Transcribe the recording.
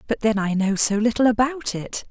But then I know so little about it.